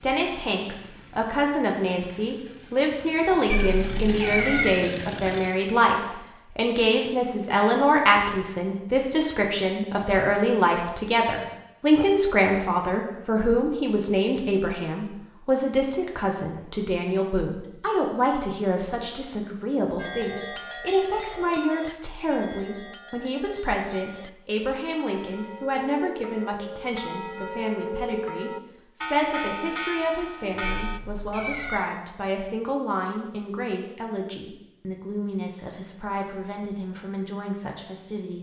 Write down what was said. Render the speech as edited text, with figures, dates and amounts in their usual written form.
Dennis Hanks, a cousin of Nancy, lived near the Lincolns in the early days of their married life and gave Mrs. Eleanor Atkinson this description of their early life together. Lincoln's grandfather, for whom he was named Abraham, was a distant cousin to Daniel Boone. I don't like to hear of such disagreeable things. It affects my nerves terribly. When he was president, Abraham Lincoln, who had never given much attention to the family pedigree, said that the history of his family was well described by a single line in Gray's Elegy. The gloominess of his pride prevented him from enjoying such festivities.